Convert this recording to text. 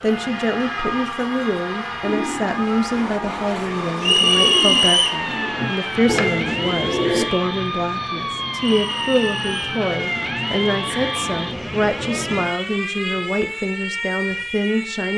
Then she gently put me from the room, and I sat musing by the hall window until night fell darker, and the fearsome as it was, of storm and blackness, to me a cruel-looking toy, and I said so, whereat she smiled and drew her white fingers down the thin, shiny